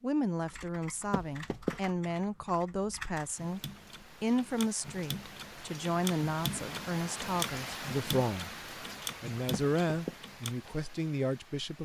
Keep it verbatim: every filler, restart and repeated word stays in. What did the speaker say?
Women left the room sobbing, and men called those passing in from the street to join the knots of earnest talkers. The throng at Nazareth, in requesting the Archbishop